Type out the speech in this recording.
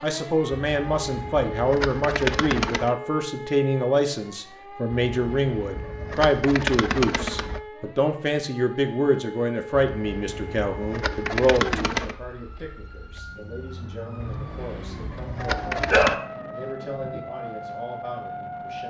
I suppose a man mustn't fight, however much aggrieved, without first obtaining a license from Major Ringwood. Cry boo to a goose. But don't fancy your big words are going to frighten me, Mr. Calhoun. The Grove to a party of picnickers, the ladies and gentlemen of the chorus, they come forward. They were telling the audience all about it.